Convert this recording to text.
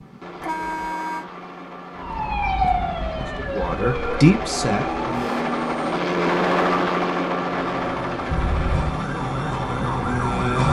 Water, deep set.